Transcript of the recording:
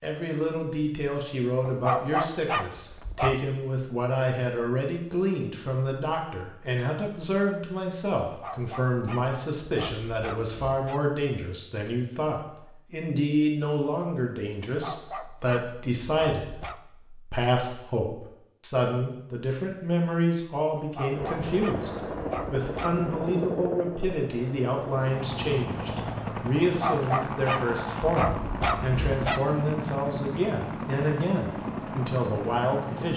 every little detail she wrote about your sickness, taken with what I had already gleaned from the doctor and had observed myself, confirmed my suspicion that it was far more dangerous than you thought. Indeed, no longer dangerous, but decided, past hope. Sudden, the different memories all became confused. With unbelievable rapidity, the outlines changed, reassumed their first form, and transformed themselves again and again, until the wild vision